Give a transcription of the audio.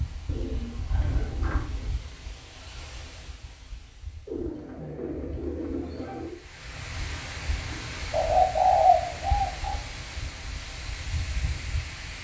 (no speech)